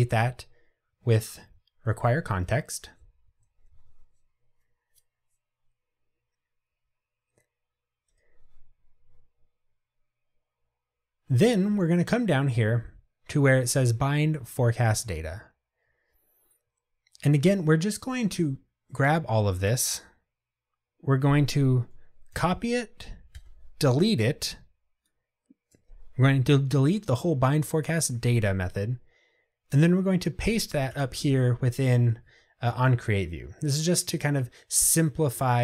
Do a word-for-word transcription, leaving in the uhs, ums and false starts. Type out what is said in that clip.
that with require context. Then we're going to come down here to where it says bind forecast data. And again, we're just going to grab all of this. We're going to copy it, delete it. We're going to delete the whole bind forecast data method. And then we're going to paste that up here within uh, on Create View. This is just to kind of simplify